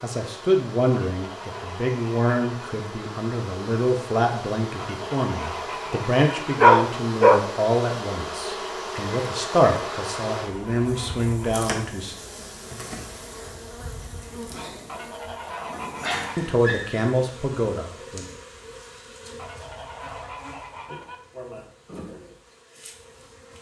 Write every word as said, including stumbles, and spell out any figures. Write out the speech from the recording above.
As I stood wondering if the big worm could be under the little flat blanket before me, the branch began to move all at once, and with a start I saw a limb swing down to toward the camel's pagoda.